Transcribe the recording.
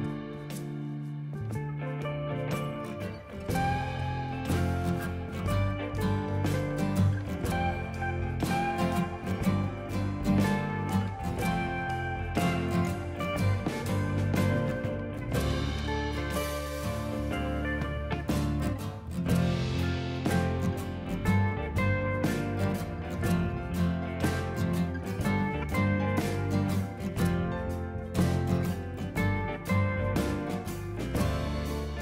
(no speech)